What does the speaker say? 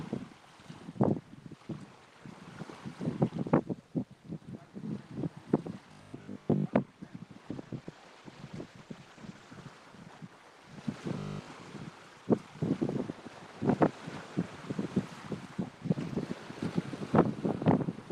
(no speech)